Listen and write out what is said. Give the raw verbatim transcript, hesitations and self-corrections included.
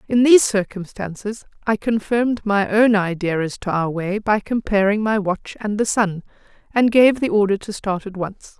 In these circumstances, I confirmed my own idea as to our way by comparing my watch and the sun, and gave the order to start at once.